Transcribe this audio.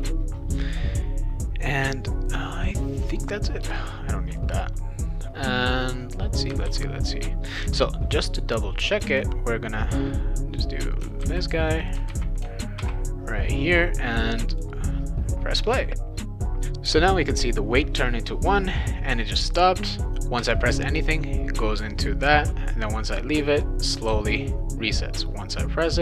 And I think that's it. I don't need that. And let's see. So just to double check it, we're gonna just do this guy right here and press play. So now we can see the wait turn into 1 and it just stopped. Once I press anything, it goes into that, and then once I leave it, slowly resets. Once I press it,